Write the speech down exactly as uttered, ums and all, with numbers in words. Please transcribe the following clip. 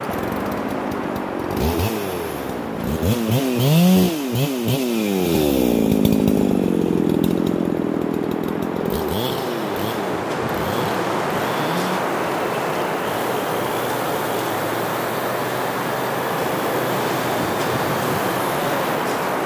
(no speech)